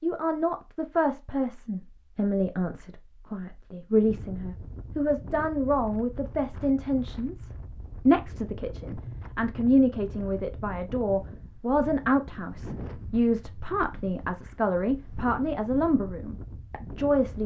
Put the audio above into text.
"You are not the first person," Emily answered quietly, releasing her, "who has done wrong with the best intentions." Next to the kitchen, and communicating with it by a door, was an outhouse, used partly as a scullery, partly as a lumber room. Joyously